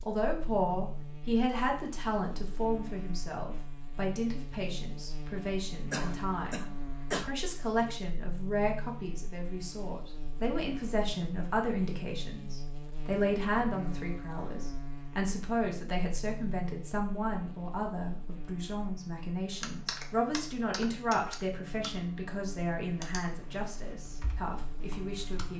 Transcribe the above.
Although poor, he had had the talent to form for himself, by dint of patience, privation, and time, a precious collection of rare copies of every sort. They were in possession of other indications; they laid hand on the three prowlers, and supposed that they had circumvented some one or other of Brujon's machinations. Robbers do not interrupt their profession because they are in the hands of justice. Tough, if you wish to appear